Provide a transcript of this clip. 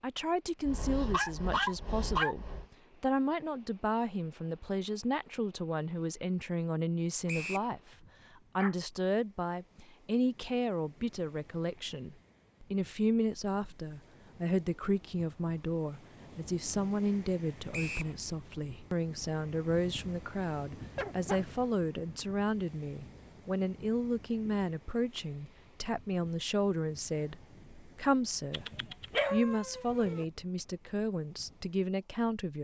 I tried to conceal this as much as possible, that I might not debar him from the pleasures natural to one who was entering on a new scene of life, undisturbed by any care or bitter recollection. In a few minutes after, I heard the creaking of my door, as if someone endeavoured to open it softly. A murmuring sound arose from the crowd as they followed and surrounded me, when an ill-looking man approaching, tapped me on the shoulder and said, "Come, sir, you must follow me to Mr. Curwen's to give an account of yourself."